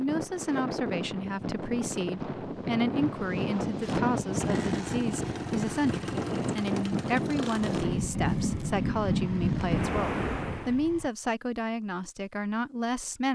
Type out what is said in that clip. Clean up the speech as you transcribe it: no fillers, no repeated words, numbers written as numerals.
Diagnosis and observation have to precede, and an inquiry into the causes of the disease is essential, and in every one of these steps, psychology may play its role. The means of psychodiagnostic are not less